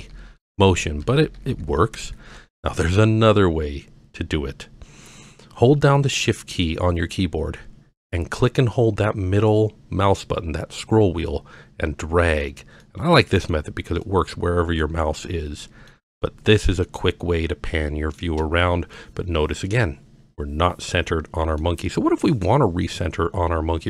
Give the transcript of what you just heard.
unique motion, but it works. Now there's another way to do it. Hold down the Shift key on your keyboard and click and hold that middle mouse button, that scroll wheel, and drag. And I like this method because it works wherever your mouse is. But this is a quick way to pan your view around. But notice again, we're not centered on our monkey. So what if we want to recenter on our monkey?